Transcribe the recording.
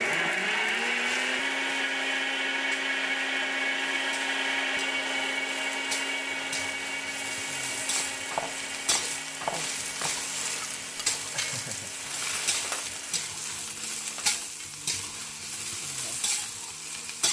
(no speech)